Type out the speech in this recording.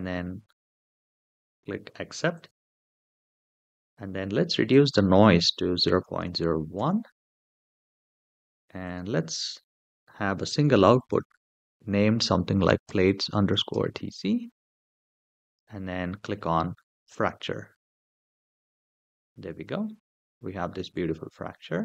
and then click accept. And then let's reduce the noise to 0.01. And let's have a single output named something like plates_tc. And then click on fracture. There we go. We have this beautiful fracture.